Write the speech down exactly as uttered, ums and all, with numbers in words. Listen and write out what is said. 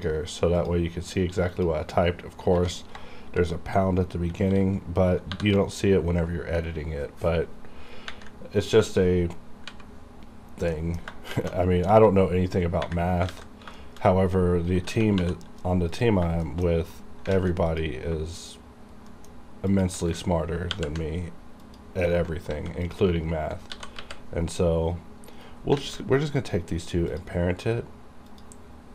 so that way you can see exactly what I typed. Of course, there's a pound at the beginning, but you don't see it whenever you're editing it, but it's just a thing. I mean, I don't know anything about math. However, the team is, on the team I'm with, everybody is immensely smarter than me at everything, including math. And so we'll just, we're just going to take these two and parent it.